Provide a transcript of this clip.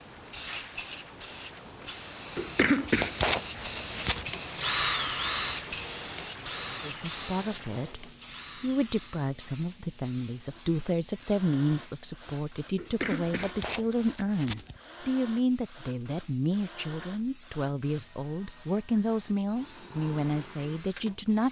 If as part of it, you would deprive some of the families of 2/3 of their means of support if you took away what the children earn. Do you mean that they let mere children, 12 years old, work in those mills? Me when I say that you do not